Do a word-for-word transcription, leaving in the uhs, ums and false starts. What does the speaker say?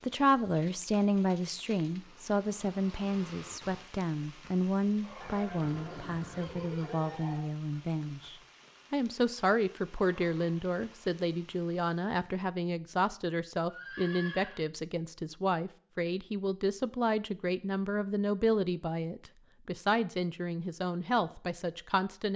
The traveller, standing by the stream, saw the seven pansies swept down, and one by one pass over the revolving wheel and vanish. "I am so sorry for poor dear Lindore," said Lady Juliana, after having exhausted herself in invectives against his wife. "Afraid he will disoblige a great number of the nobility by it, besides injuring his own health by such constant